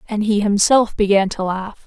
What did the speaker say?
and he himself began to laugh.